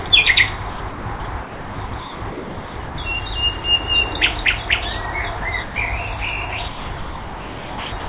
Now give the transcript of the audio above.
(no speech)